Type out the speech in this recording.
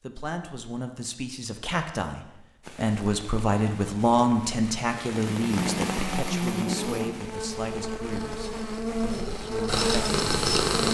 The plant was one of the species of cacti, and was provided with long, tentacular leaves that perpetually swayed with the slightest breeze.